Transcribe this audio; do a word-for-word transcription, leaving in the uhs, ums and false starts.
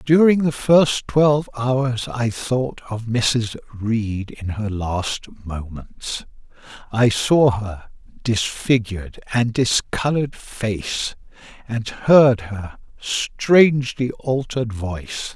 During the first twelve hours I thought of Missus Reed in her last moments. I saw her disfigured and discoloured face, and heard her strangely altered voice.